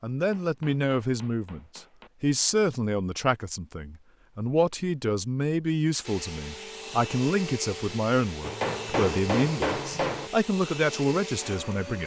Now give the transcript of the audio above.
and then let me know of his movement. He's certainly on the track of something, and what he does may be useful to me. I can link it up with my own work, whether in the index. I can look at the actual registers when I bring it